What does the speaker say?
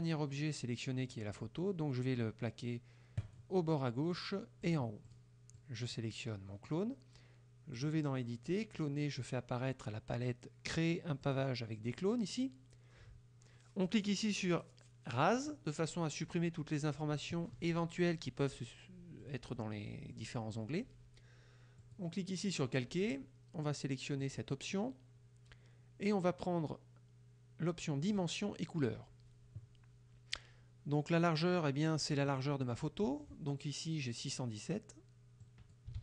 Dernier objet sélectionné qui est la photo, donc je vais le plaquer au bord à gauche et en haut. Je sélectionne mon clone, je vais dans éditer, cloner, je fais apparaître la palette créer un pavage avec des clones ici. On clique ici sur rase de façon à supprimer toutes les informations éventuelles qui peuvent être dans les différents onglets. On clique ici sur calquer, on va sélectionner cette option et on va prendre l'option dimension et couleur. Donc la largeur, eh bien c'est la largeur de ma photo, donc ici j'ai 617.